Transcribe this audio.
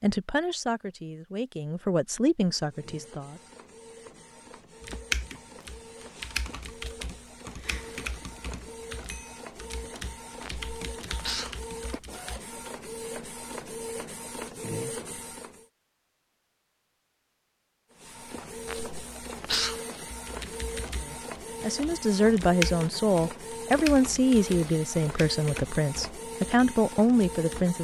and to punish Socrates waking for what sleeping Socrates thought, as soon as deserted by his own soul, everyone sees he would be the same person with the prince, accountable only for the prince's